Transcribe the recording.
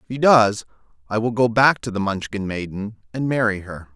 If he does, I will go back to the Munchkin Maiden and marry her.